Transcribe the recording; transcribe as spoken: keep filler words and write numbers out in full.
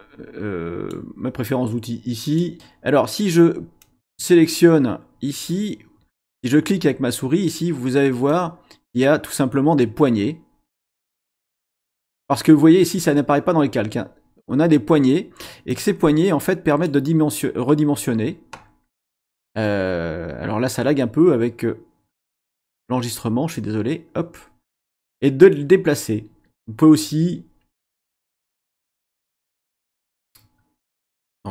euh, ma préférence d'outil ici. Alors si je sélectionne ici, si je clique avec ma souris ici, vous allez voir, il y a tout simplement des poignées. Parce que vous voyez ici, ça n'apparaît pas dans les calques, hein. On a des poignées, et que ces poignées en fait permettent de dimension redimensionner. Euh, alors là, ça lag un peu avec euh, l'enregistrement, je suis désolé. Hop. Et de le déplacer. On peut aussi...